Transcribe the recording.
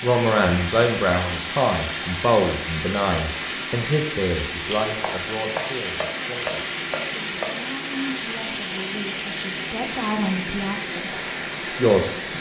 Ron Moran's own brow was high and bold and benign, and his beard was like a broad shield of silver. The ground leapt of relief as she stepped out on the piazza. Yours